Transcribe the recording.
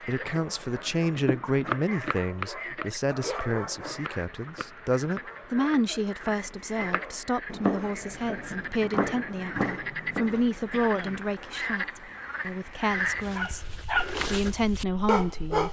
It accounts for the change in a great many things, the sad disappearance of sea captains, doesn't it? The man she had first observed stopped near the horses' heads and peered intently at her from beneath a broad and rakish hat, with careless grace. "We intend no harm to you,"